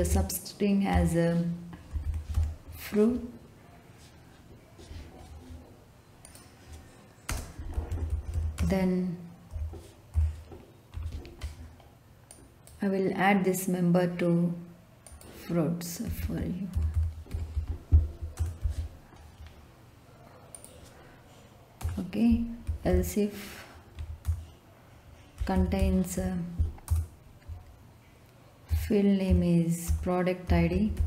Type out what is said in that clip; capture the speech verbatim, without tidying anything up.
The substring has a fruit, then I will add this member to fruits for you. Okay, else if contains uh, field name is product I D.